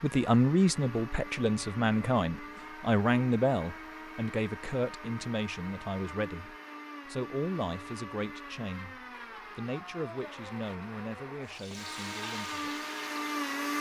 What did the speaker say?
With the unreasonable petulance of mankind, I rang the bell and gave a curt intimation that I was ready. So all life is a great chain, the nature of which is known whenever we are shown a single link of it.